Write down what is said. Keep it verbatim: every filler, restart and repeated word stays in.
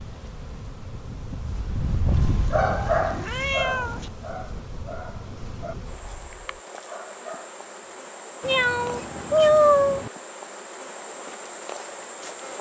(no speech)